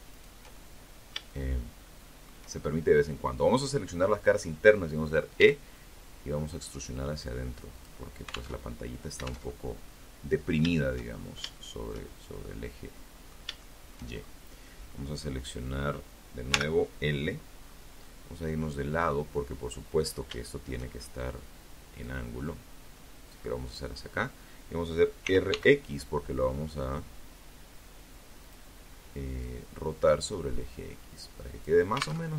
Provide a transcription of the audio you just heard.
se permite de vez en cuando. Vamos a seleccionar las caras internas y vamos a dar E y vamos a extrusionar hacia adentro, porque pues la pantallita está un poco deprimida, digamos, sobre el eje Y. Vamos a seleccionar de nuevo L. Vamos a irnos de lado porque por supuesto que esto tiene que estar en ángulo. Así que lo vamos a hacer hacia acá. Y vamos a hacer RX porque lo vamos a rotar sobre el eje X para que quede más o menos